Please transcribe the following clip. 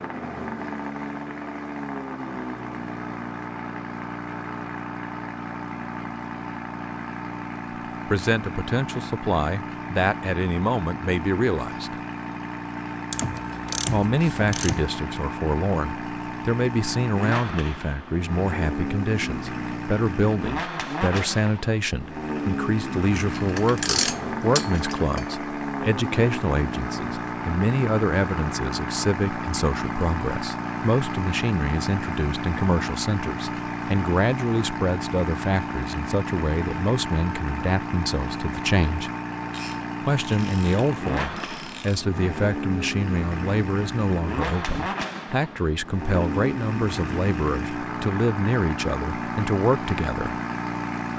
Present a potential supply that at any moment may be realized. While many factory districts are forlorn, there may be seen around many factories more happy conditions, better buildings, better sanitation, increased leisure for workers, workmen's clubs, educational agencies, and many other evidences of civic and social progress. Most of machinery is introduced in commercial centers and gradually spreads to other factories in such a way that most men can adapt themselves to the change. Question in the old form as to the effect of machinery on labor is no longer open. Factories compel great numbers of laborers to live near each other and to work together.